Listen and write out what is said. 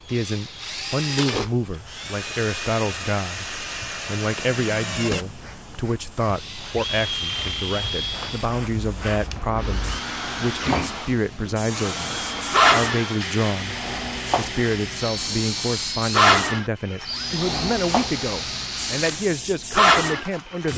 He is an unmoved mover, like Aristotle's God, and like every ideal to which thought or action is directed. The boundaries of that province which its spirit presides over are vaguely drawn, the spirit itself being correspondingly indefinite. He was men a week ago, and that he has just come from the camp under